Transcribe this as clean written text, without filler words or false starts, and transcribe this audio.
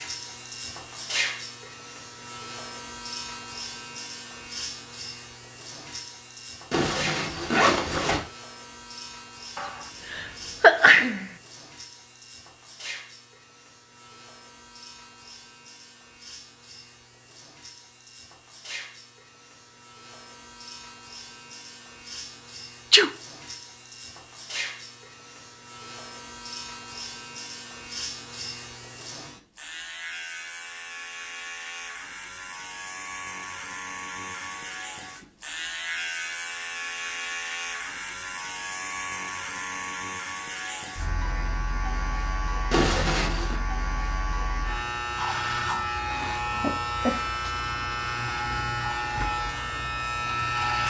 Choo!